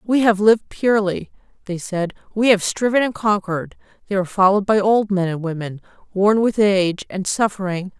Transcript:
"We have lived purely," they said. "We have striven and conquered." They were followed by old men and women, worn with age and suffering,